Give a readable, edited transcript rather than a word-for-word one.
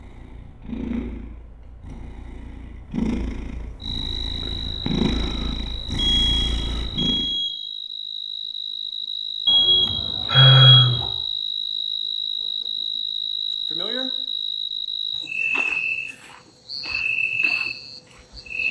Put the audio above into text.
Familiar?